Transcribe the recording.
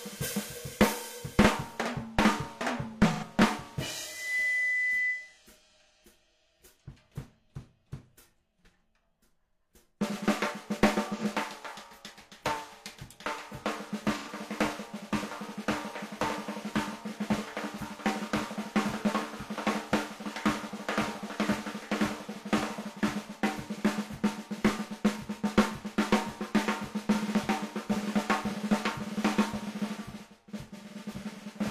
(no speech)